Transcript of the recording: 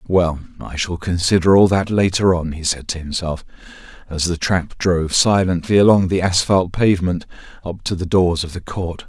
"Well, I shall consider all that later on," he said to himself, as the trap drove silently along the asphalt pavement up to the doors of the court.